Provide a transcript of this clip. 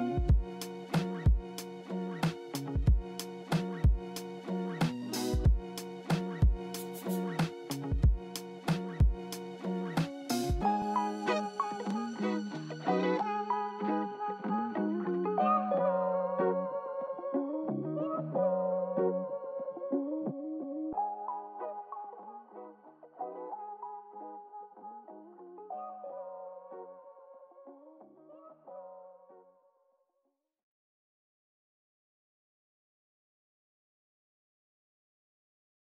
(no speech)